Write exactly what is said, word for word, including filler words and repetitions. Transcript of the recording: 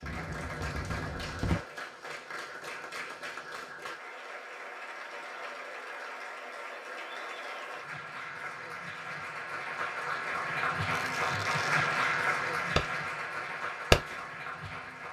(no speech)